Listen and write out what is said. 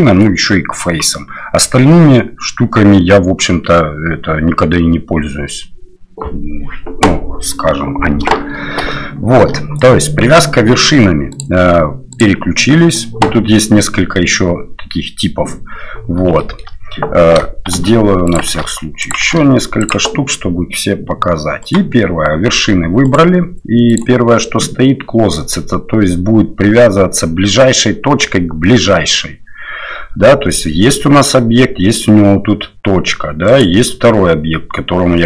ну еще и к фейсам. Остальными штуками я, в общем-то, никогда и не пользуюсь. Ну, скажем о них. Вот, то есть привязка вершинами. Переключились. И тут есть несколько еще таких типов. Вот. Сделаю на всякий случай еще несколько штук, чтобы их все показать. И первое, вершины выбрали. И первое, что стоит, closets. Это, то есть, будет привязываться ближайшей точкой к ближайшей. Да, то есть, есть у нас объект, есть у него тут точка. Да, есть второй объект, к которому я